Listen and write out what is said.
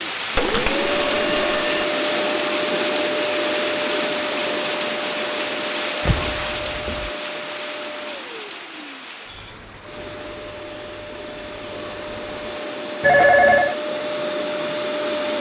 (no speech)